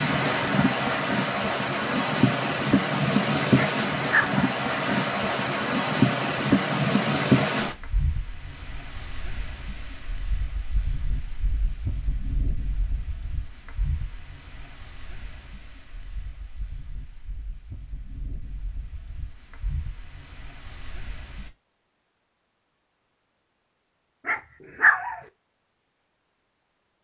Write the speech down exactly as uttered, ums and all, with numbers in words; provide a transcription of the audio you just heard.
(no speech)